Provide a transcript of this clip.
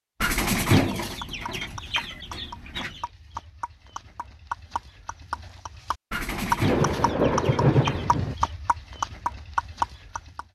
(no speech)